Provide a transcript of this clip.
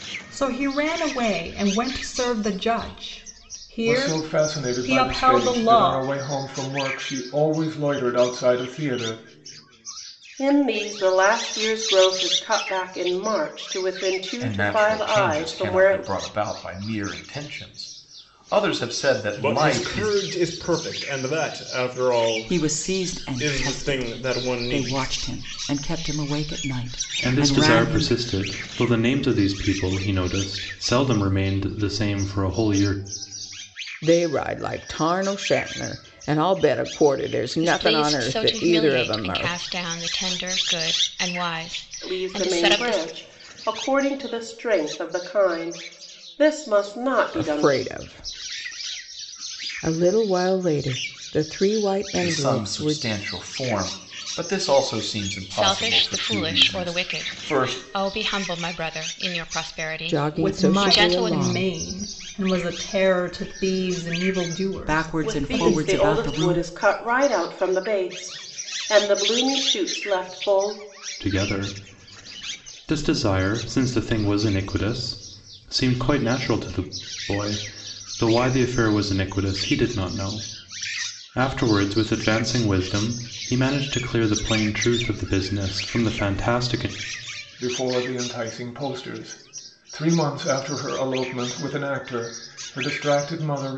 So he ran away and went to serve the judge. Here, so fascinated he upheld the law. On her way home from work, she always loitered outside the theater. In these, the last year's growth is cut back in March to within 2 to 5 eyes from where it was brought about by mere intentions. Others have said that his courage is perfect, and that, after all, he was seized and is the thing that one needs. They watched him and kept him awake at night. And this desire persisted, though the names of these people, he noticed, seldom remained the same for a whole year. They ride like Tarn O'Shanter, and I'll bet a quarter there's nothing on earth that either of them are. Cast down the tender, good, and wise, leaves the main branch, according to the strength of the kind. This must not be done. Afraid of. A little while later, the 3 white envelopes some substantial form, but this also seems impossible. Selfish, the foolish, or the wicked. First, oh, be humble, my brother, in your prosperity. Jogging with gentle and main, and was a terror to thieves and evildoers. Backwards and forwards about the room. Wood is cut right out from the base, and the blooming shoots left full. Together. This desire, since the thing was iniquitous, seemed quite natural to the boy, though why the affair was iniquitous he did not know. Afterwards, with advancing wisdom, he managed to clear the plain truth of the business from the fantastic before the enticing posters. 3 months after her elopement with an actor, her distracted mother